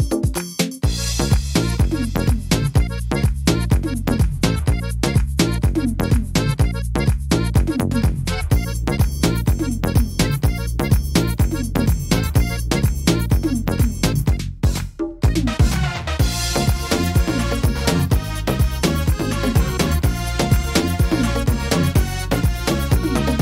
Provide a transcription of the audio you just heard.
(no speech)